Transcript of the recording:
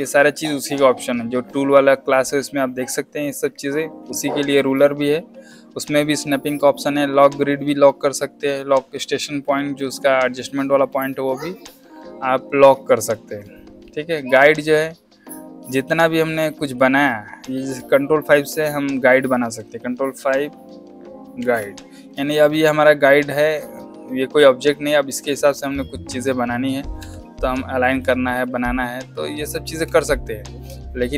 ये सारा चीज़ उसी का ऑप्शन है। जो टूल वाला क्लास है उसमें आप देख सकते हैं ये सब चीज़ें। उसी के लिए रूलर भी है, उसमें भी स्नैपिंग का ऑप्शन है। लॉक ग्रिड भी लॉक कर सकते हैं। लॉक स्टेशन पॉइंट जो उसका एडजस्टमेंट वाला पॉइंट है वो भी आप लॉक कर सकते हैं। ठीक है, गाइड जो है जितना भी हमने कुछ बनाया, ये जैसे कंट्रोल 5 से हम गाइड बना सकते हैं। कंट्रोल 5 गाइड, यानी अब ये हमारा गाइड है, ये कोई ऑब्जेक्ट नहीं। अब इसके हिसाब से हमने कुछ चीज़ें बनानी है तो हम अलाइन करना है, बनाना है, तो ये सब चीज़ें कर सकते हैं। लेकिन